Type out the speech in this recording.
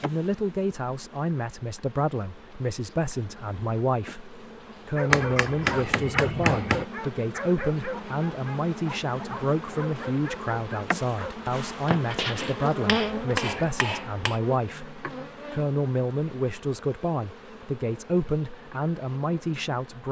In the little gatehouse I met Mr. Bradlin, Mrs. Besant and my wife. Colonel Milman wished us goodbye, the gate opened, and a mighty shout broke from the huge crowd outside. I met Mr. Bradlin, Mrs. Besant and my wife. Colonel Milman wished us goodbye, the gate opened, and a mighty shout broke